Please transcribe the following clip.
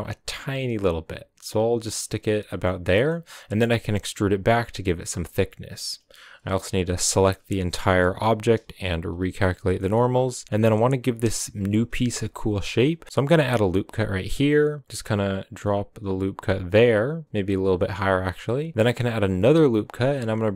a tiny little bit. So I'll just stick it about there, and then I can extrude it back to give it some thickness. I also need to select the entire object and recalculate the normals. And then I want to give this new piece a cool shape. So I'm going to add a loop cut right here. Just kind of drop the loop cut there, maybe a little bit higher actually. Then I can add another loop cut, and I'm going to